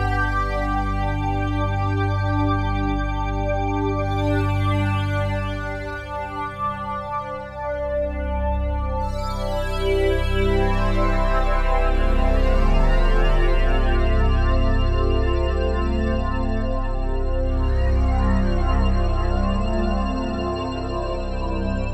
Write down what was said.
(no speech)